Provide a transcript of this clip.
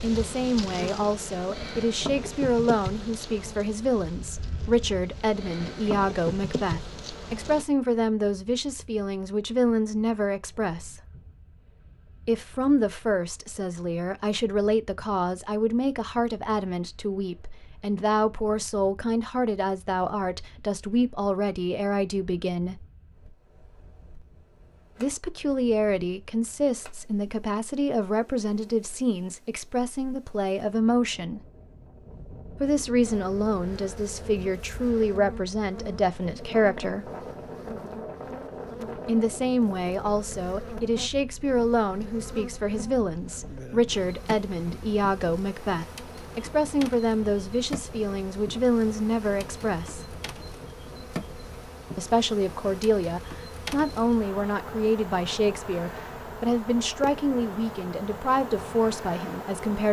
In the same way, also, it is Shakespeare alone who speaks for his villains, Richard, Edmund, Iago, Macbeth, expressing for them those vicious feelings which villains never express. If from the first, says Lear, I should relate the cause, I would make a heart of adamant to weep, and thou, poor soul, kind-hearted as thou art, dost weep already ere I do begin. This peculiarity consists in the capacity of representative scenes expressing the play of emotion. For this reason alone does this figure truly represent a definite character. In the same way, also, it is Shakespeare alone who speaks for his villains, Richard, Edmund, Iago, Macbeth, expressing for them those vicious feelings which villains never express. Especially of Cordelia, not only were not created by Shakespeare, but have been strikingly weakened and deprived of force by him as compared